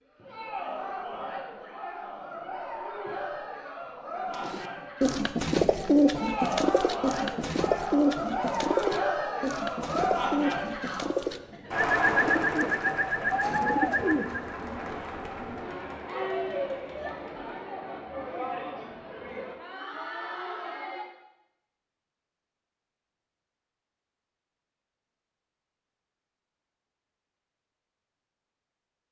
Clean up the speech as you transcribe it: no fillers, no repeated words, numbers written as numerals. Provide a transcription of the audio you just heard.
(no speech)